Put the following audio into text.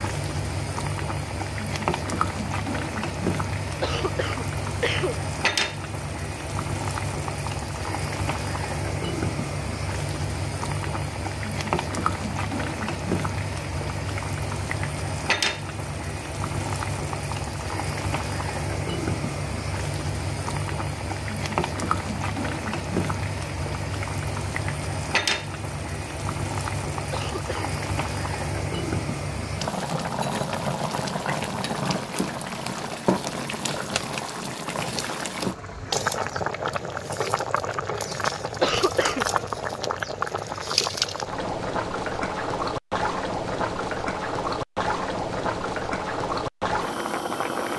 (no speech)